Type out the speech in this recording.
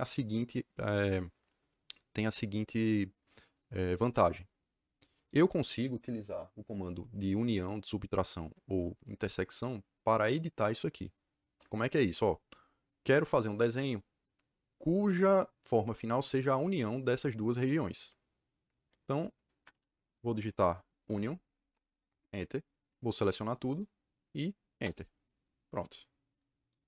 a seguinte vantagem. Eu consigo utilizar o comando de união, de subtração ou intersecção para editar isso aqui. Como é que é isso? Ó, quero fazer um desenho cuja forma final seja a união dessas duas regiões. Então, vou digitar Union, Enter, vou selecionar tudo e Enter. Pronto.